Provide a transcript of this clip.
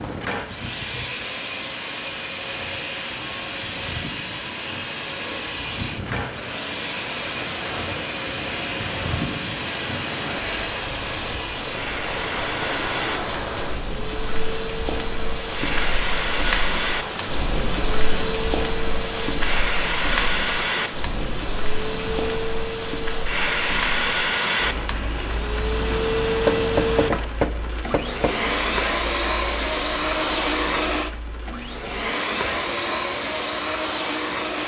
(no speech)